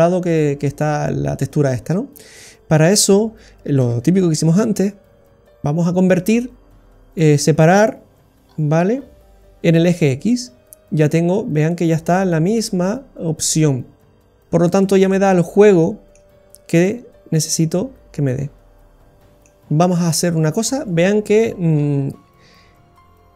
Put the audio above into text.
que está la textura esta, ¿no? Para eso, lo típico que hicimos antes, vamos a convertir, separar, ¿vale? En el eje X. Ya tengo, vean que ya está la misma opción. Por lo tanto, ya me da el juego que necesito que me dé. Vamos a hacer una cosa, vean que